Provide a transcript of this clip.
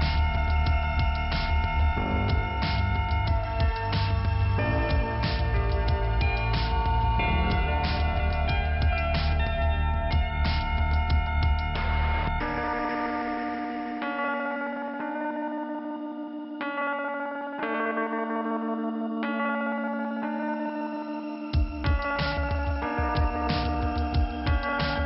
(no speech)